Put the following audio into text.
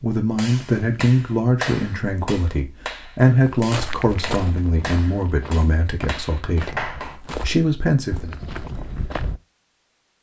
with a mind that had gained largely in tranquility and had lost correspondingly in morbid romantic exaltation. She was pensive then.